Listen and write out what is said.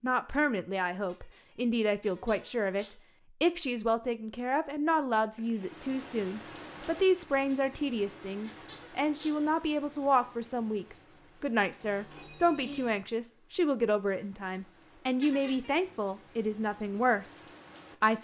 Not permanently, I hope. Indeed, I feel quite sure of it, if she is well taken care of and not allowed to use it too soon. But these sprains are tedious things, and she will not be able to walk for some weeks. Good night, sir. Don't be too anxious. She will get over it in time, and you may be thankful it is nothing worse."